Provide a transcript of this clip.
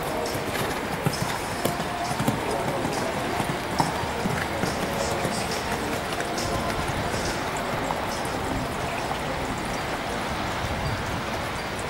(no speech)